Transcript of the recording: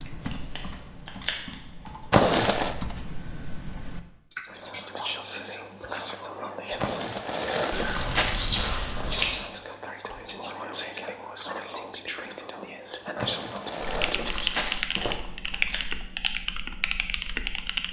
And there's